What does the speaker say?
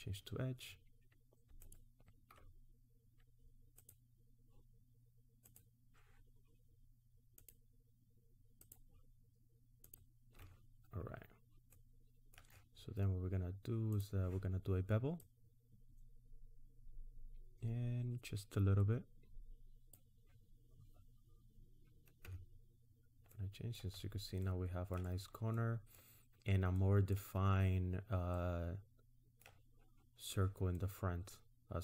change to edge. All right. So then what we're gonna do is we're gonna do a bevel, and just a little bit. I change this. You can see now we have our nice corner and a more defined circle in the front.